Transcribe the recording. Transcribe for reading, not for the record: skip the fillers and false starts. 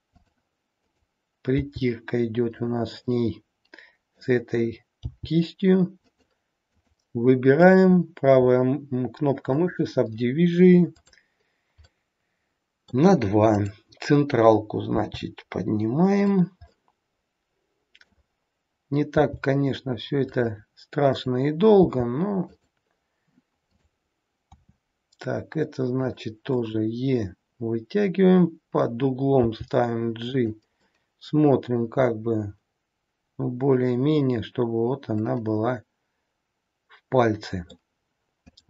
Притирка идет у нас с ней, с этой кистью. Выбираем правая кнопка мыши Subdivision на 2. Централку, значит, поднимаем. Не так, конечно, все это страшно и долго, но... Так, это значит тоже E вытягиваем. Под углом ставим G. Смотрим как бы более-менее, чтобы вот она была в пальце.